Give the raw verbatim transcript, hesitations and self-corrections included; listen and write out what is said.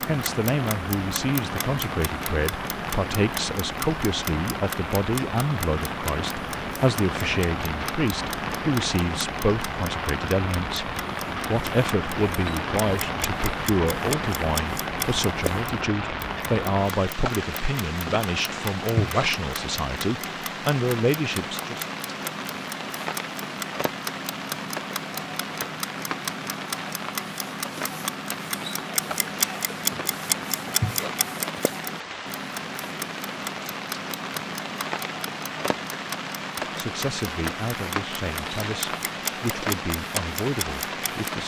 Hence the layman who receives the consecrated bread partakes as copiously of the body and blood of Christ as the officiating priest who receives both consecrated elements. What effort would be required to procure altar wine for such a multitude? They are by public opinion banished from all rational society, and their ladyships just... successively out of this same palace, which would be unavoidable if the